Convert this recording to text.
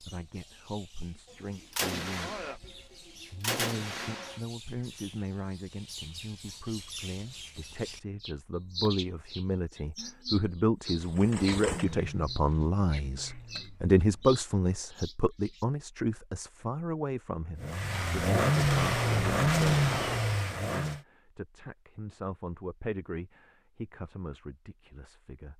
but I get hope and strength from you. And though no appearances may rise against him, he'll be proved clear, detected as the bully of humility, who had built his windy reputation upon lies, and in his boastfulness had put the honest truth as far away from him to tack himself onto a pedigree. He cut a most ridiculous figure,